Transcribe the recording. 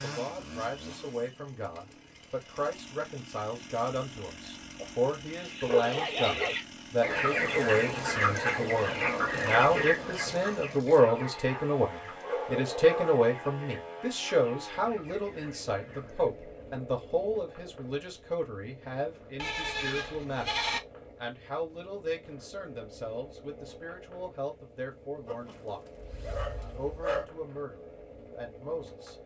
The law drives us away from God, but Christ reconciles God unto us. For he is the Lamb of God, that taketh away the sins of the world. Now if the sin of the world is taken away, it is taken away from me. This shows how little insight the Pope and the whole of his religious coterie have into spiritual matters, and how little they concern themselves with the spiritual health of their forlorn flock. Over unto a murderer, and Moses,